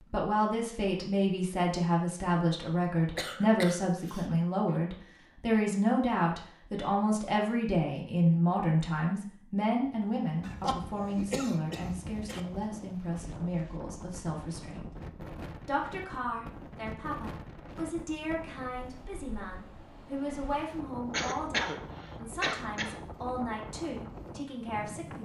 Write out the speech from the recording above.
But while this fate may be said to have established a record never subsequently lowered, there is no doubt that almost every day in modern times, men and women are performing similar and scarcely less impressive miracles of self-restraint. Dr. Carr, their papa, was a dear, kind, busy man who was away from home all day, and sometimes all night too, taking care of sick people.